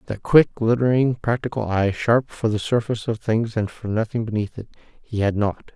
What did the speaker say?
That quick, glittering, practical eye, sharp for the surface of things and for nothing beneath it, he had not.